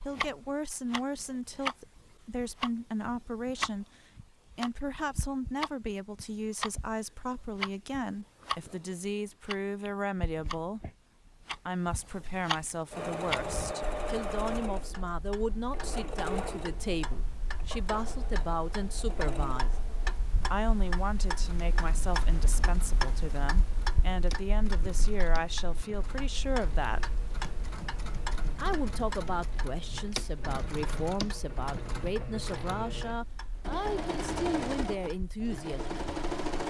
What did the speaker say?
He'll get worse and worse until there's been an operation, and perhaps he'll never be able to use his eyes properly again. If the disease prove irremediable, I must prepare myself for the worst. Keldonimov's mother would not sit down to the table. She bustled about and supervised. I only wanted to make myself indispensable to them, and at the end of this year I shall feel pretty sure of that. I will talk about questions, about reforms, about the greatness of Russia. I can still win their enthusiasm.